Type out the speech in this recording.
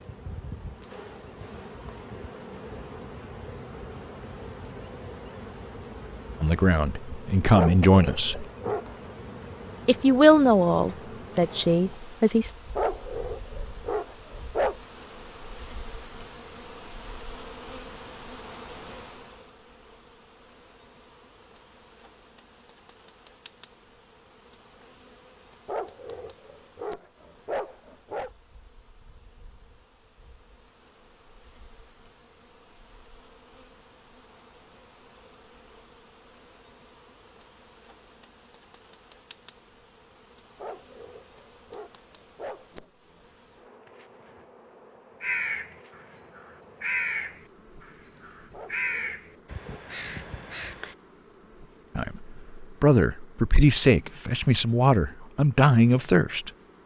On the ground, and come and join us. If you will know all, said she, as he Brother, for pity's sake, fetch me some water. I'm dying of thirst.